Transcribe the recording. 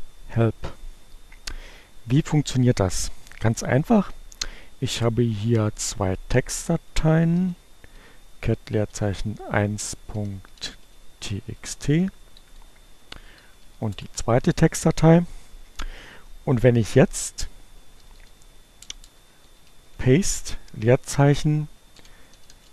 Help. Wie funktioniert das? Ganz einfach. Ich habe hier zwei Textdateien, cat-Leerzeichen 1.txt und die zweite Textdatei. Und wenn ich jetzt paste Leerzeichen